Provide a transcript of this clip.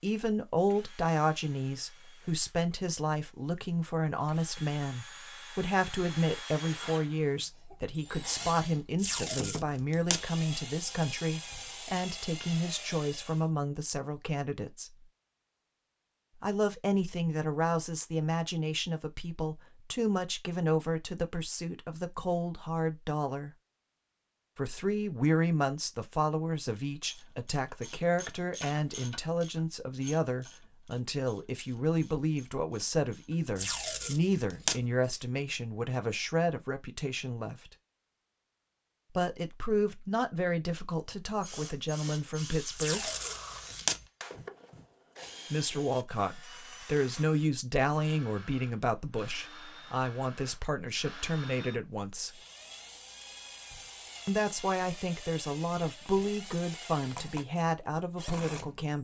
even old Diogenes, who spent his life looking for an honest man, would have to admit every 4 years that he could spot him instantly by merely coming to this country and taking his choice from among the several candidates. I love anything that arouses the imagination of a people too much given over to the pursuit of the cold, hard dollar. For 3 weary months the followers of each attack the character and intelligence of the other, until, if you really believed what was said of either, neither, in your estimation, would have a shred of reputation left. But it proved not very difficult to talk with a gentleman from Pittsburgh. Mr. Walcott, there is no use dallying or beating about the bush. I want this partnership terminated at once. That's why I think there's a lot of bully good fun to be had out of a political campaign.